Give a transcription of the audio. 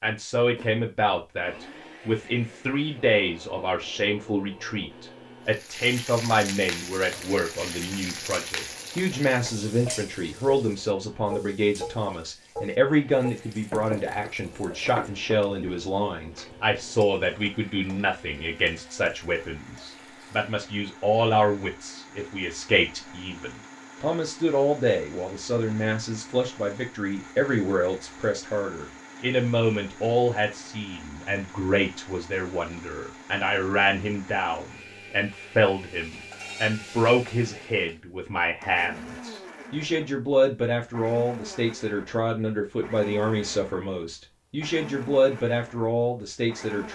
And so it came about that within 3 days of our shameful retreat, 1/10 of my men were at work on the new project. Huge masses of infantry hurled themselves upon the brigades of Thomas, and every gun that could be brought into action poured shot and shell into his lines. I saw that we could do nothing against such weapons, but must use all our wits if we escaped even. Thomas stood all day, while the southern masses, flushed by victory everywhere else, pressed harder. In a moment all had seen, and great was their wonder, and I ran him down, and felled him, and broke his head with my hands. You shed your blood, but after all, the states that are trodden underfoot by the army suffer most. You shed your blood, but after all, the states that are